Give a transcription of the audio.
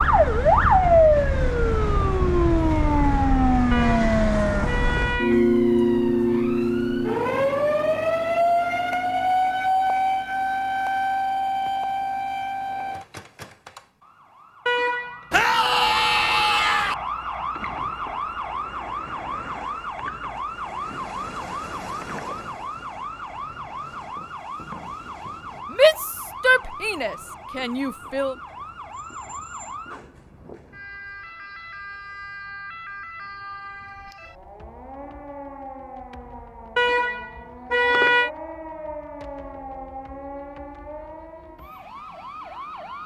Can you fill...